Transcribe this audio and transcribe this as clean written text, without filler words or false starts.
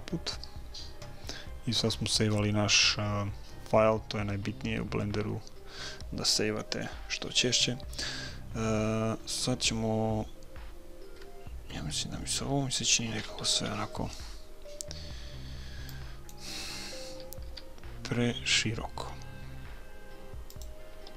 output. I sad smo saveali naš file, to je najbitnije u Blenderu da saveate što češće. Sad ćemo, ja mislim da ovo mi se čini nekako sve onako preširoko.